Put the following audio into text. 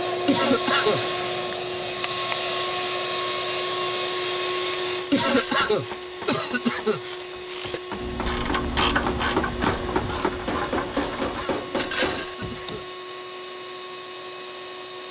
(no speech)